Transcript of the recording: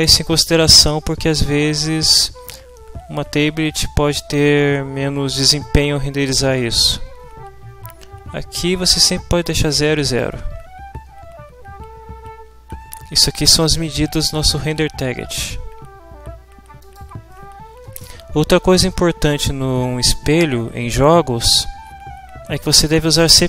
isso em consideração, porque às vezes uma tablet pode ter menos desempenho ao renderizar isso. Aqui você sempre pode deixar 0 e 0. Isso aqui são as medidas do nosso render target. Outra coisa importante no espelho em jogos é que você deve usar sempre